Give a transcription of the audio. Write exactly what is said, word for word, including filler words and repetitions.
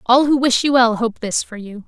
All who wish you well hope this for you.